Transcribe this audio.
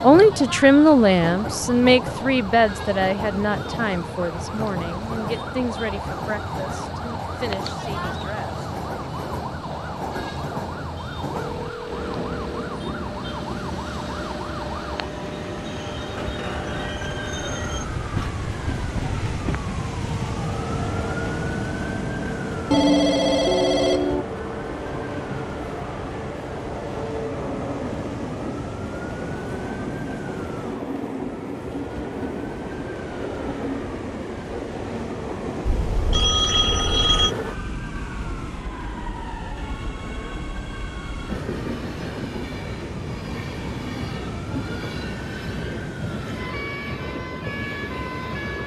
only to trim the lamps and make 3 beds that I had not time for this morning, and get things ready for breakfast and finish Sadie's dress.